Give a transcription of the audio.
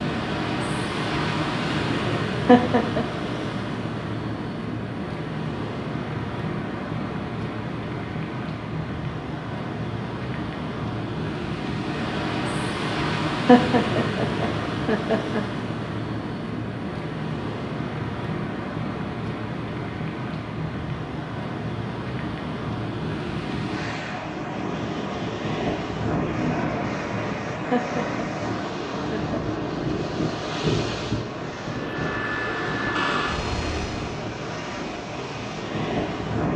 (no speech)